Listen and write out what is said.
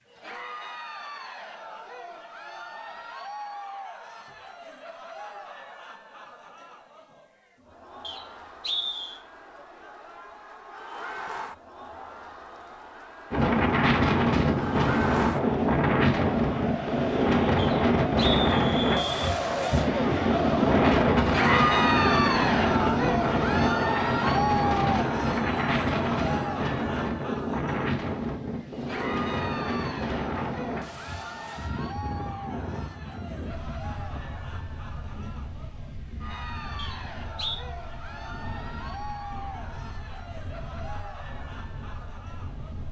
(no speech)